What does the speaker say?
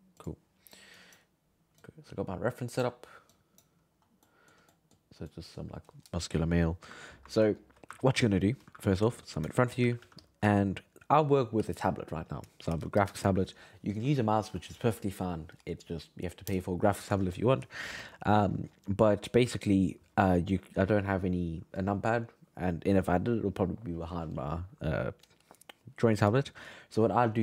Cool. Okay, so I got my reference set up. So just some like muscular male. So what you're gonna do, first off, so I'm in front of you, and I work with a tablet right now. So I have a graphics tablet. You can use a mouse, which is perfectly fine. It's just, you have to pay for a graphics tablet if you want. But basically, I don't have a numpad, and if I did, it'll probably be behind my drawing tablet. So what I'll do